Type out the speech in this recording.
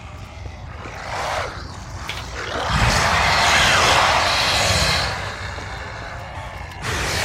(no speech)